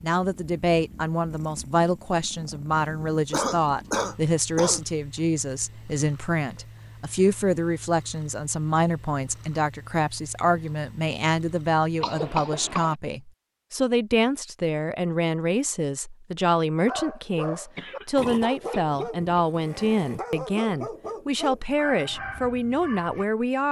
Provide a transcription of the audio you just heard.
Now that the debate on one of the most vital questions of modern religious thought, the historicity of Jesus, is in print, a few further reflections on some minor points in Dr. Crapsey's argument may add to the value of the published copy. So they danced there and ran races, the jolly merchant kings, till the night fell and all went in. Again, we shall perish, for we know not where we are.